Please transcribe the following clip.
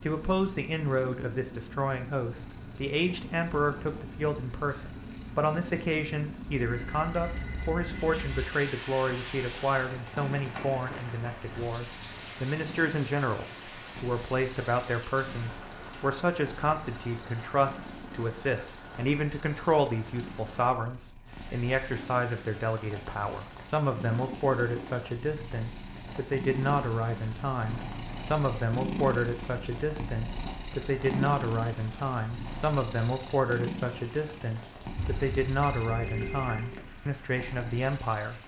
To oppose the inroad of this destroying host, the aged emperor took the field in person; but on this occasion either his conduct or his fortune betrayed the glory which he had acquired in so many foreign and domestic wars. The ministers and generals who were placed about their persons were such as Constantine could trust to assist and even to control these youthful sovereigns in the exercise of their delegated power. Some of them were quartered at such a distance that they did not arrive in time. Some of them were quartered at such a distance that they did not arrive in time. Some of them were quartered at such a distance that they did not arrive in time. Administration of the empire